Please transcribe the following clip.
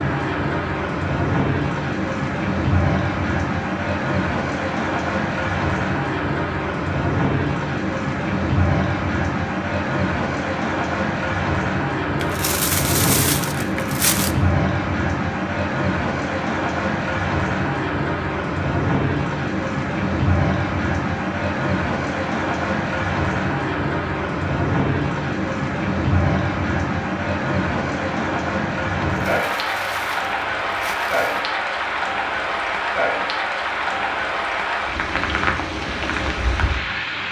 (no speech)